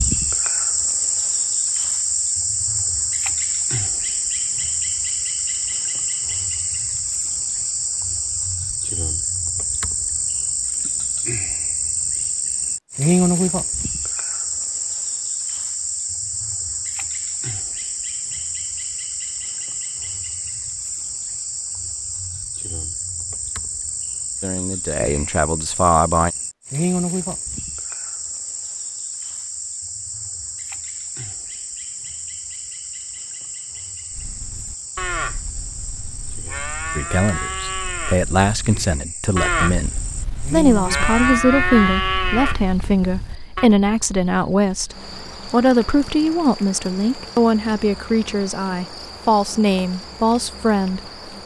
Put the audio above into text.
Ngono kuwi kok. During the day and travelled as far by. Ngono kuwi kok. Three calendars. They at last consented to let them in. Then he lost part of his little finger, left-hand finger, in an accident out west. What other proof do you want, Mr. Link? No unhappier creature as I. False name, false friend,